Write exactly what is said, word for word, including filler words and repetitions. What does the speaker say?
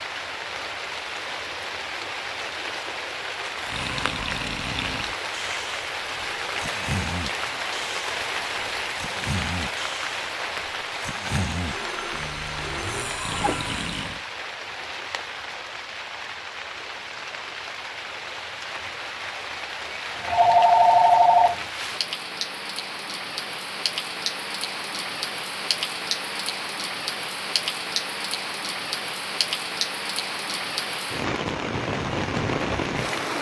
(no speech)